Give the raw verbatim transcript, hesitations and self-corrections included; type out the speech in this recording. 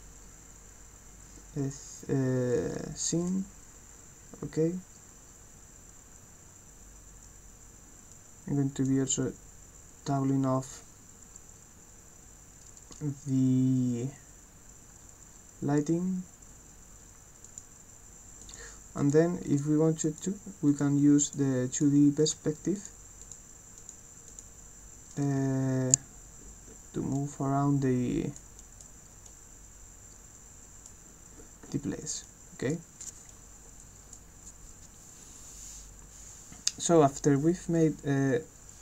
es eh, sin, ok. I'm going to be also toggling off the lighting, and then if we wanted to, we can use the two D perspective uh, to move around the the place. Okay, so after we've made uh,